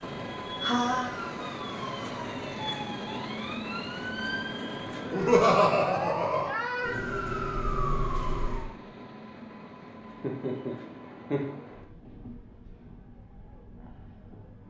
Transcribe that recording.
Ha.